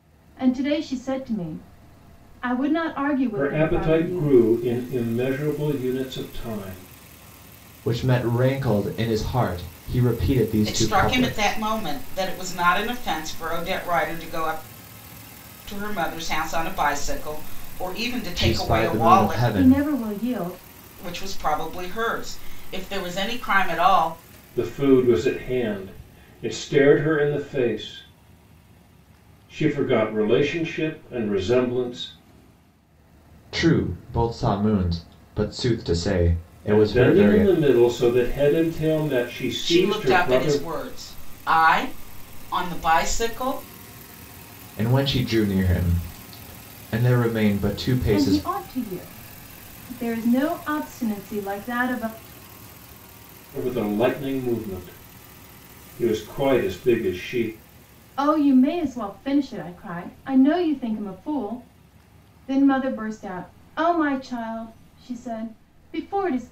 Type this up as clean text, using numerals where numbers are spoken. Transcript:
And today she said to me, I would not argue with her. Her appetite grew in immeasurable units of time. Which meant rankled in his heart. He repeated these two couplets. It struck him at that moment that it was not an offense for Odette Rider to go up to her mother's house on a bicycle, or even to take away a wallet. He never will yield. Which was probably hers. If there was any crime at all, the food was at hand. It stared her in the face. She forgot relationship and resemblance. True, both saw moons, but sooth to say, it was her very... in the middle so that head and tail met, she looked up at his words. I? On the bicycle? And when she drew near him, and there remained but 2 paces... And he ought to yield. There is no obstinacy like that of a... With a lightning movement. He was quite as big as she. Oh, you may as well finish it, I cried. I know you think him a fool. Then Mother burst out. Oh, my child, she said, before it is